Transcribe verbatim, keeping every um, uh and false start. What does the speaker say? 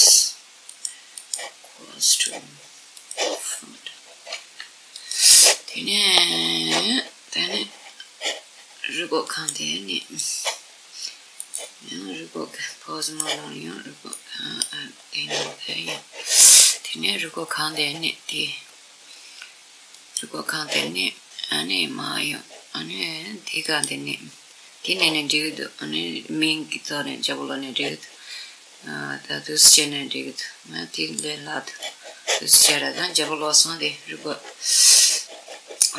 equals to food. 되네. 되네. 如果看电影，如果 pause 嘛了呀，如果啊啊电影电影，天天如果看电影的，如果看电影，安尼嘛哟，安尼这个电影，天天呢这个，安尼明基础呢，就不了呢这个，啊，他都是呢这个，那听得拉的，都是来的，就不了上的，如果。